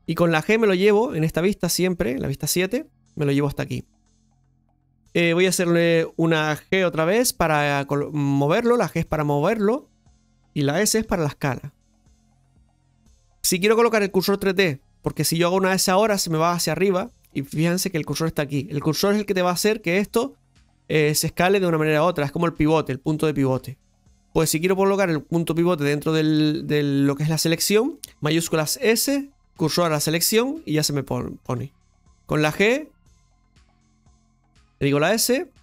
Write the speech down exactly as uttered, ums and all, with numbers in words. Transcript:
Y con la G me lo llevo en esta vista siempre, en la vista siete, me lo llevo hasta aquí. Eh, voy a hacerle una G otra vez para moverlo, la G es para moverlo y la S es para la escala. Si quiero colocar el cursor tres D, porque si yo hago una S ahora se me va hacia arriba y fíjense que el cursor está aquí. El cursor es el que te va a hacer que esto eh, se escale de una manera u otra, es como el pivote, el punto de pivote. Pues si quiero colocar el punto pivote dentro de del, lo que es la selección, mayúsculas S, cursor a la selección y ya se me pone. Con la G, le digo la S